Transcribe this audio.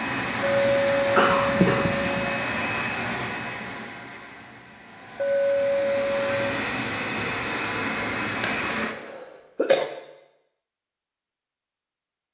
(no speech)